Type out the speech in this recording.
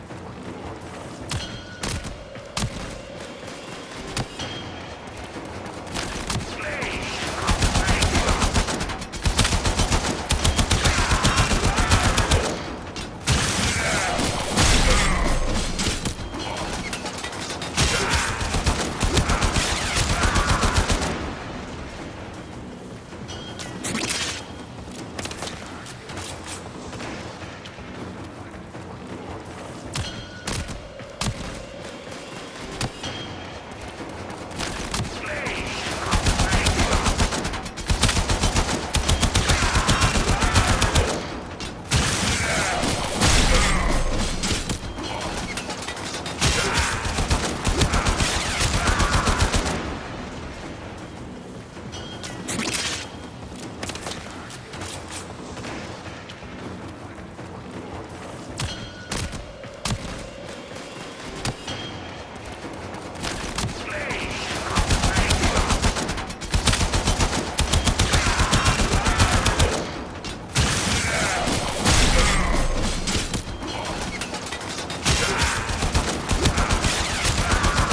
(no speech)